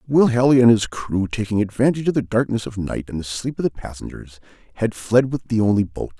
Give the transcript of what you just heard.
Will Halley and his crew, taking advantage of the darkness of night and the sleep of the passengers, had fled with the only boat.